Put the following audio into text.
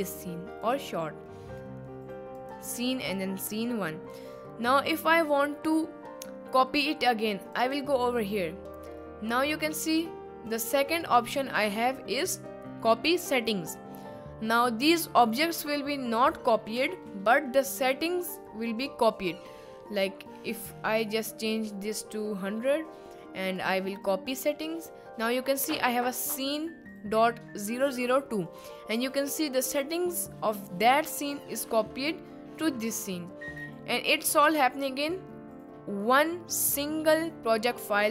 scene or shot. Scene and then scene 1. Now if I want to copy it again, I will go over here. Now you can see the second option I have is copy settings. Now these objects will be not copied, but the settings will be copied. Like if I just change this to 100 and I will copy settings, now you can see I have a scene.002 and you can see the settings of that scene is copied to this scene, and it's all happening in one single project file